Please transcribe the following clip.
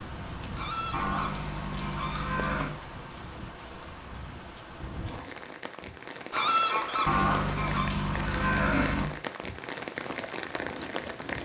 (no speech)